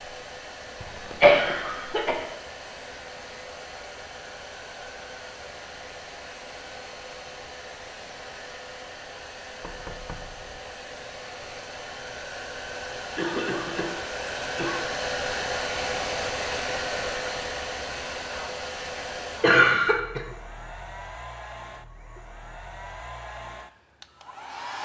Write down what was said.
(no speech)